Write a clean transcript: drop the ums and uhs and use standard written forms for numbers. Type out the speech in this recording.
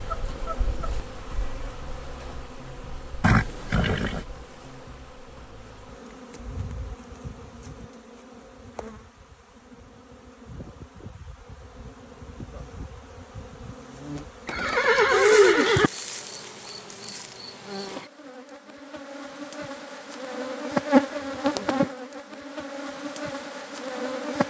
(no speech)